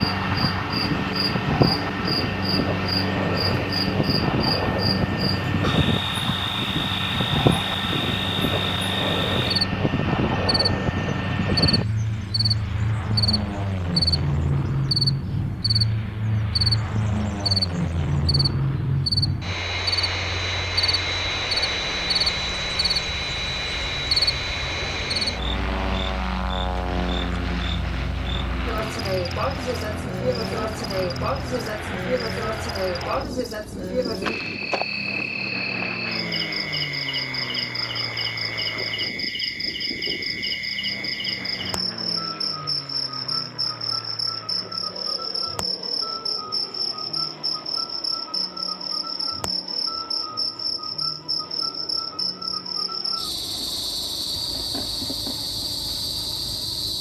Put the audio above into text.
(no speech)